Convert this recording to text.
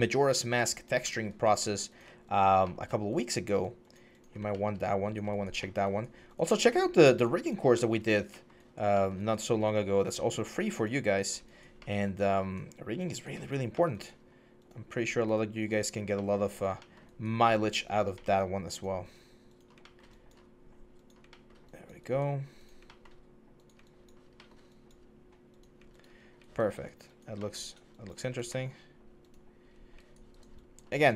Majora's Mask texturing process a couple of weeks ago. You might want that one. You might want to check that one. Also, check out the rigging course that we did not so long ago. That's also free for you guys. And rigging is really, really important. I'm pretty sure a lot of you guys can get a lot of mileage out of that one as well. There we go. Perfect. That looks interesting. Again,